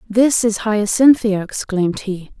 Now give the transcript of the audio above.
"This is Hyacinthia," exclaimed he.